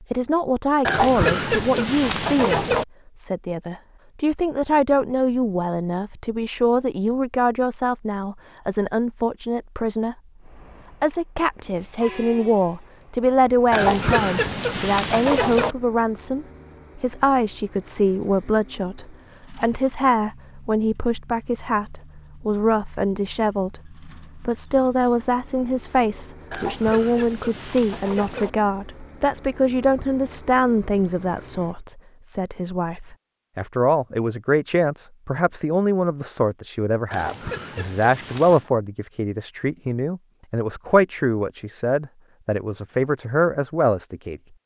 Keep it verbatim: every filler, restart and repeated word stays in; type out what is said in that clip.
"It is not what I call it, but what you feel it," said the other. "Do you think that I don't know you well enough to be sure that you regard yourself now as an unfortunate prisoner? As a captive taken in war, to be led away in triumph without any hope of a ransom?" His eyes, she could see, were bloodshot, and his hair, when he pushed back his hat, was rough and dishevelled. But still there was that in his face which no woman could see and not regard. "That's because you don't understand things of that sort," said his wife. After all, it was a great chance, perhaps the only one of the sort that she would ever have. Missus Ashe could well afford to give Katy this treat, he knew, and it was quite true what she said, that it was a favour to her as well as to Katy.